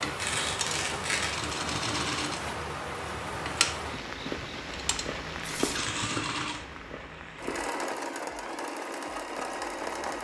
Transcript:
(no speech)